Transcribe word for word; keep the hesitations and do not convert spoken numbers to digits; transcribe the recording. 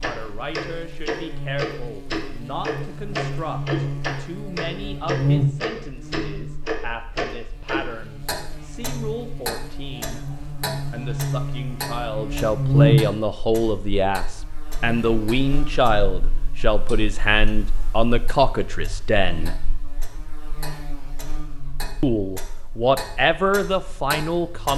but a writer should be careful not to construct too many of his sentences after this pattern. See Rule fourteen. And the sucking child shall play on the hole of the asp, and the weaned child shall put his hand on the cockatrice den. Whatever the final